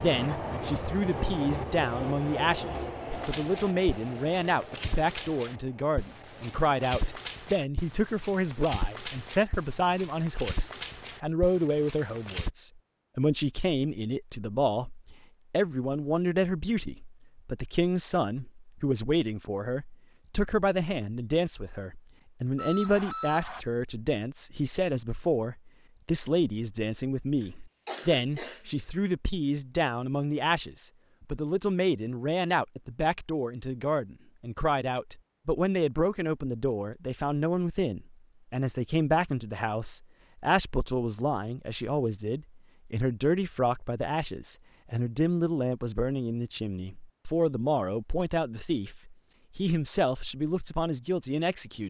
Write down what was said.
Then she threw the peas down among the ashes. But the little maiden ran out at the back door into the garden and cried out. Then he took her for his bride and set her beside him on his horse and rode away with her homewards. And when she came in it to the ball, everyone wondered at her beauty. But the king's son, who was waiting for her, took her by the hand and danced with her. And when anybody asked her to dance, he said as before, "This lady is dancing with me." Then she threw the peas down among the ashes. But the little maiden ran out at the back door into the garden and cried out. But when they had broken open the door, they found no one within. And as they came back into the house, Ashputtel was lying, as she always did, in her dirty frock by the ashes, and her dim little lamp was burning in the chimney. For the morrow point out the thief, he himself should be looked upon as guilty and executed.